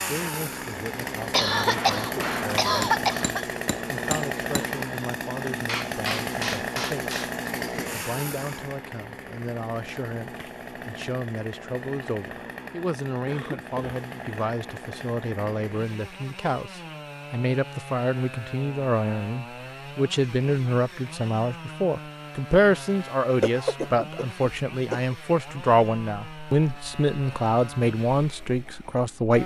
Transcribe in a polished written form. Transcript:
Very nice to witness how somebody benefits their life and found expression in my father's many cries and okay, wind down till I come, and then I'll assure him and show him that his trouble is over. It was an arrangement Father had devised to facilitate our labor in lifting the cows. I made up the fire and we continued our ironing, which had been interrupted some hours before. Comparisons are odious, but unfortunately I am forced to draw one now. Wind-smitten clouds made wan streaks across the white